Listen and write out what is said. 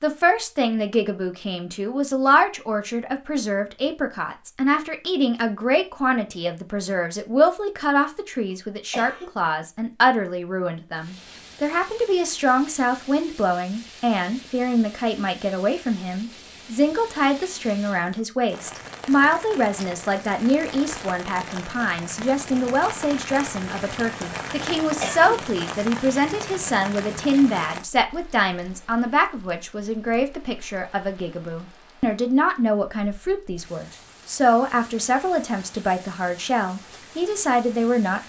The first thing that Gigaboo came to was a large orchard of preserved apricots, and after eating a great quantity of the preserves it willfully cut off the trees with its sharp claws and utterly ruined them. There happened to be a strong south wind blowing, and, fearing the kite might get away from him, Zingle tied the string around his waist, mildly resinous like that Near East one packed in pine, suggesting the well-saged dressing of a turkey. The king was so pleased that he presented his son with a tin badge set with diamonds, on the back of which was engraved the picture of a Gigaboo. The winner did not know what kind of fruit these were, so, after several attempts to bite the hard shell, he decided they were not